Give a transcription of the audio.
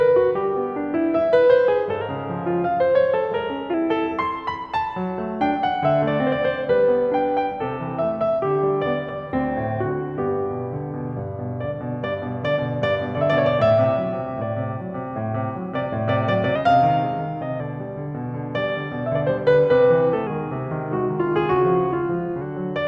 (no speech)